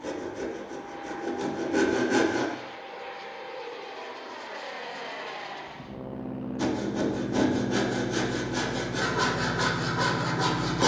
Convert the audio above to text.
(no speech)